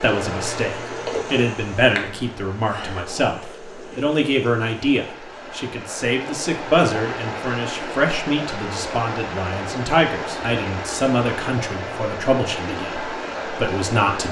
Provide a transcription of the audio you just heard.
That was a mistake. It had been better to keep the remark to myself. It only gave her an idea. She could save the sick buzzard and furnish fresh meat to the despondent lions and tigers, hiding in some other country before the trouble should begin. But it was not to